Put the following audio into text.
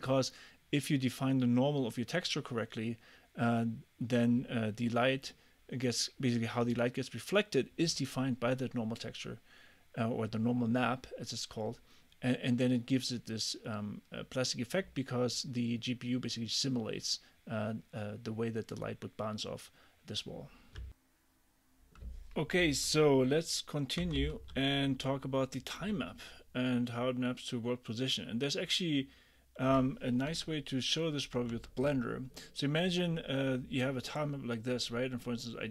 because if you define the normal of your texture correctly, then the light gets, basically how the light gets reflected is defined by that normal texture, or the normal map as it's called, and then it gives it this plastic effect because the GPU basically simulates the way that the light would bounce off this wall. Okay, so let's continue and talk about the time map and how it maps to world position. And there's actually a nice way to show this probably with Blender. So imagine you have a time map like this, right? And for instance, I